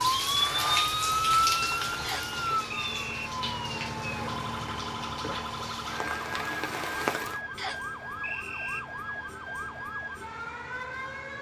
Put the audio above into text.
(no speech)